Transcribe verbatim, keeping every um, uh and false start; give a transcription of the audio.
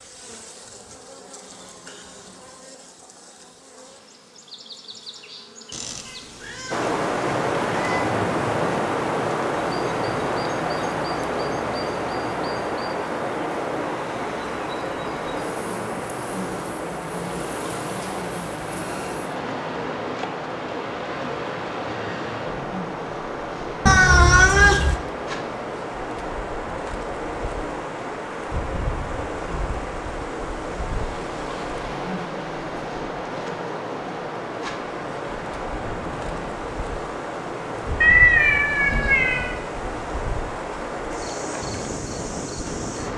(no speech)